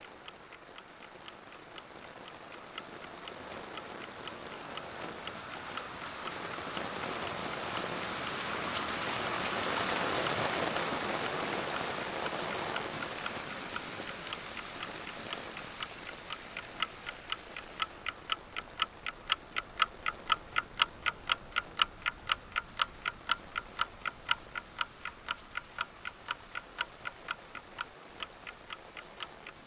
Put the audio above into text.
(no speech)